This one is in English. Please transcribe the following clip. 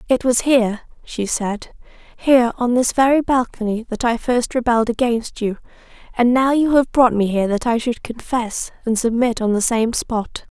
"It was here," she said, "here on this very balcony that I first rebelled against you, and now you have brought me here that I should confess and submit on the same spot."